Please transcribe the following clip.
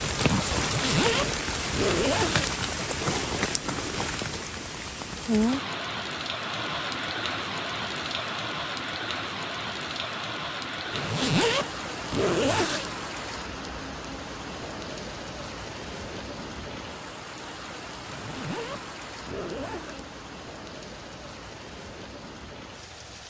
(no speech)